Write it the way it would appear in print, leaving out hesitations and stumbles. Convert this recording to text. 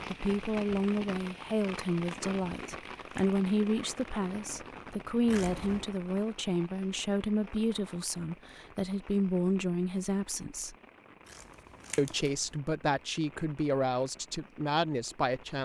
The people along the way hailed him with delight, and when he reached the palace, the queen led him to the royal chamber and showed him a beautiful son that had been born during his absence. So chaste, but that she could be aroused to madness by a chance